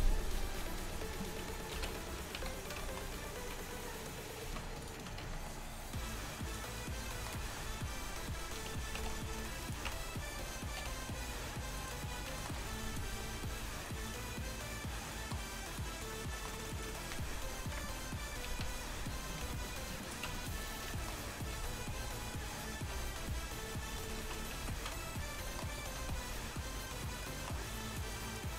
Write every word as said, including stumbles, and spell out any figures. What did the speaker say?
(no speech)